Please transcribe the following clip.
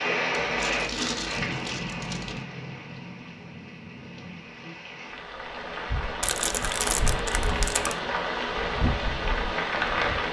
(no speech)